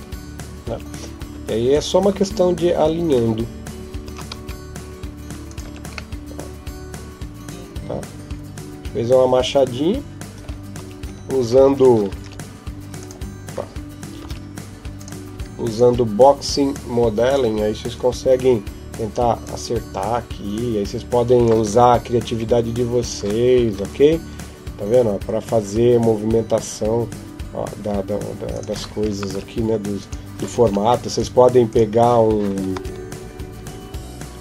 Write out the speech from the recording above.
né? E aí é só uma questão de alinhando. Tá? Fez uma machadinha usando Boxing Modeling. Aí vocês conseguem tentar acertar aqui, aí vocês podem usar a criatividade de vocês, ok? Tá vendo? Para fazer movimentação, ó, das coisas aqui, né? Do formato. Vocês podem pegar